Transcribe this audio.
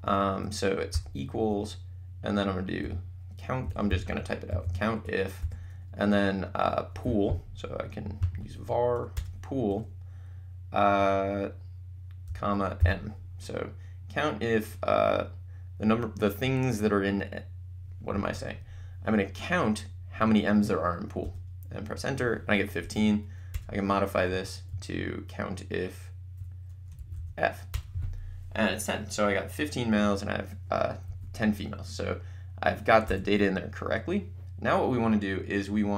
So it's equals, and then I'm going to do count. I'm just going to type it out. Count if, and then pool. So I can use var pool, comma m. So count if the things that are in, what am I saying? I'm going to count how many m's there are in pool, and press enter, and I get 15. I can modify this to count if f, and it's 10. So I got 15 males and I have 10 females. So I've got the data in there correctly. Now what we want to do is we want